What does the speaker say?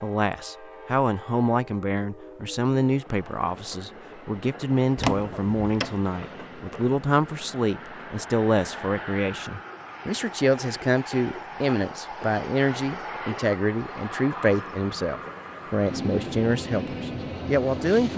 Alas, how unhomelike and barren are some of the newspaper offices, where gifted men toil from morning till night, with little time for sleep and still less for recreation. Mr. Childs has come to eminence by energy, integrity, and true faith in himself, Grant's most generous helpers. Yet while doing